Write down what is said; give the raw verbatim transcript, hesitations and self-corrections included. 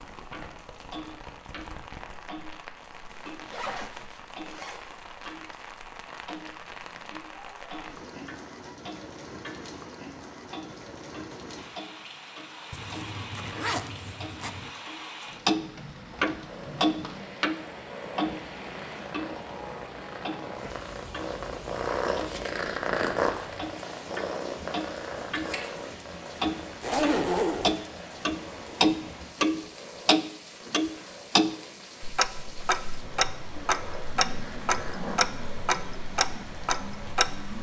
(no speech)